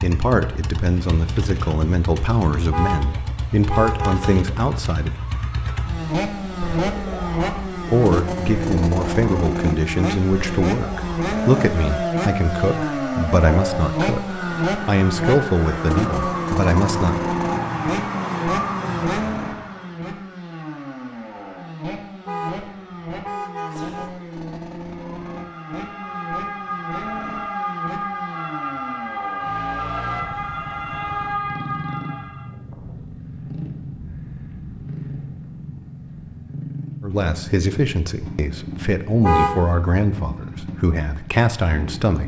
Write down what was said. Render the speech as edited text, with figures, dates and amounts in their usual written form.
In part, it depends on the physical and mental powers of men. In part, on things outside of it. Or give him more favorable conditions in which to work. Look at me. I can cook, but I must not cook. I am skillful with the needle, but I must not. Less his efficiencies fit only for our grandfathers who have cast iron stomachs.